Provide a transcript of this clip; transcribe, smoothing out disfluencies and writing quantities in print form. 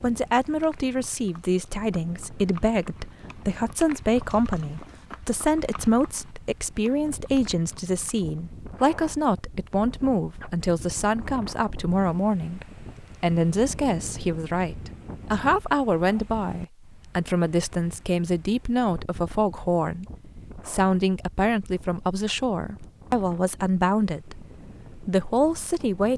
When the Admiralty received these tidings, it begged the Hudson's Bay Company to send its most experienced agents to the scene. Like as not, it won't move until the sun comes up tomorrow morning. And in this guess he was right. A half-hour went by, and from a distance came the deep note of a foghorn, sounding apparently from up the shore. Travel was unbounded. The whole city waited